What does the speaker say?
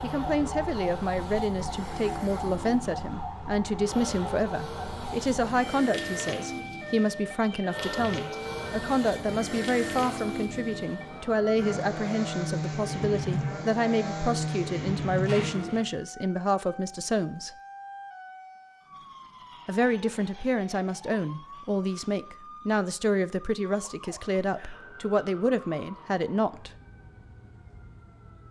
He complains heavily of my readiness to take mortal offence at him, and to dismiss him forever. It is a high conduct, he says. He must be frank enough to tell me. A conduct that must be very far from contributing to allay his apprehensions of the possibility that I may be prosecuted into my relations' measures in behalf of Mr. Soames. A very different appearance, I must own, all these make, now the story of the pretty rustic is cleared up, to what they would have made had it not.